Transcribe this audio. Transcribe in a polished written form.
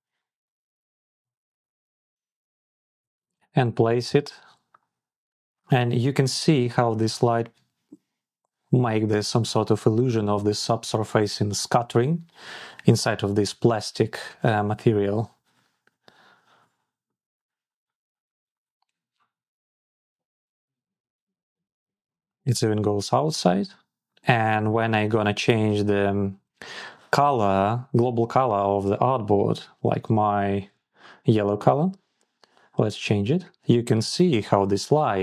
and place it. And you can see how this light make this some sort of illusion of this subsurface in scattering inside of this plastic material. It even goes outside. And when I'm gonna change the color, global color of the artboard, like my yellow color, let's change it. You can see how this light